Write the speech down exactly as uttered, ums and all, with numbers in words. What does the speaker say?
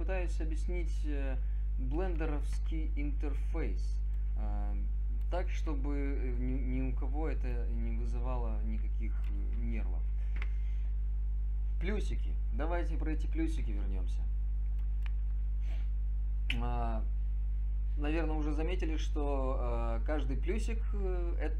Пытаюсь объяснить блендеровский интерфейс так, чтобы ни, ни у кого это не вызывало никаких нервов. Плюсики. Давайте про эти плюсики вернемся. Наверное, уже заметили, что каждый плюсик — это